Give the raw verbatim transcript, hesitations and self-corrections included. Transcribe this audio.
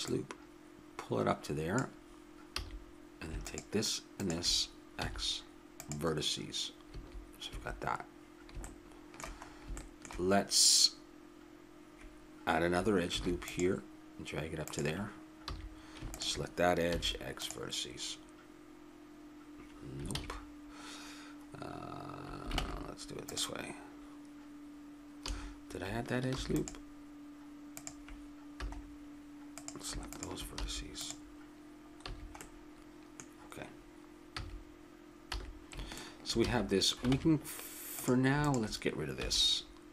loop, pull it up to there, and then take this and this X vertices. So we've got that. Let's add another edge loop here and drag it up to there. Select that edge, X vertices. Nope. Uh, let's do it this way. Did I add that edge loop? Select those vertices. Okay. So we have this. We can, for now, let's get rid of this.